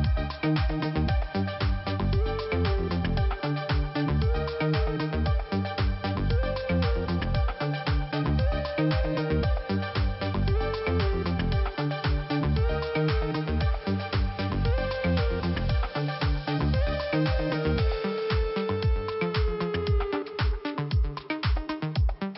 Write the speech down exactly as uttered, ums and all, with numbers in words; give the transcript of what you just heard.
(no speech)